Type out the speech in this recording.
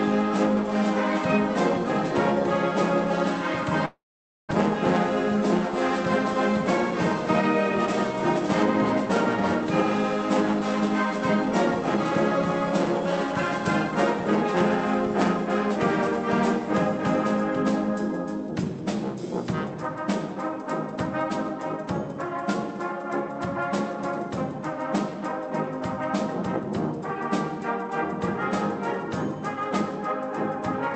(no speech)